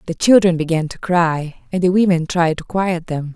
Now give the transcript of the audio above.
The children began to cry, and the women tried to quiet them.